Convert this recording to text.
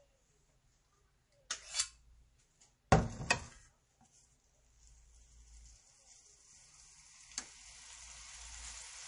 (no speech)